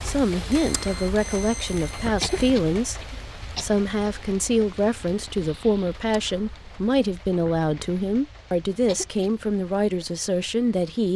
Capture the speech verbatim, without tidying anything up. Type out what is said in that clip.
some hint of a recollection of past feelings, some half-concealed reference to the former passion might have been allowed to him. Or to this came from the writer's assertion that he